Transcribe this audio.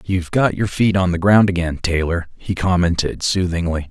"You've got your feet on the ground again, Taylor," he commented soothingly.